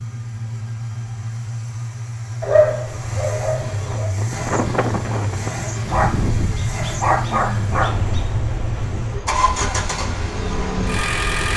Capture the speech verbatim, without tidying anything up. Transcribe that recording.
(no speech)